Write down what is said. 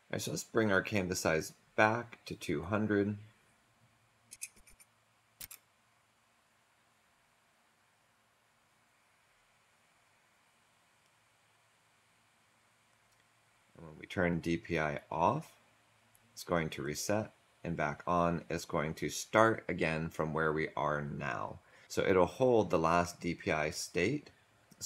Alright, so let's bring our canvas size back to 200. When we turn DPI off, it's going to reset, and back on, it's going to start again from where we are now. So it'll hold the last DPI state.